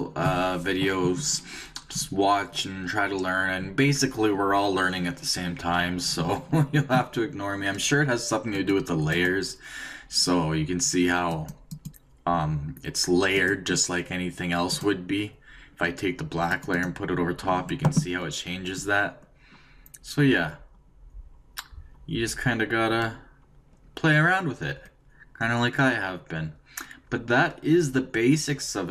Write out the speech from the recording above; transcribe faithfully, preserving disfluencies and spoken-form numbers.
uh, videos, just watch and try to learn, and basically we're all learning at the same time, so you'll have to ignore me. I'm sure it has something to do with the layers, so you can see how um, it's layered just like anything else would be. If I take the black layer and put it over top, you can see how it changes that. So yeah, you just kind of gotta play around with it, kind of like I have been. But that is the basics of it.